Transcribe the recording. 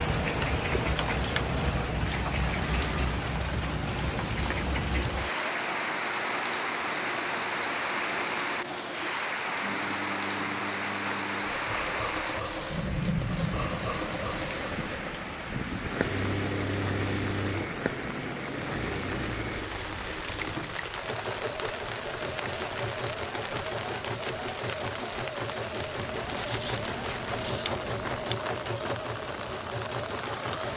(no speech)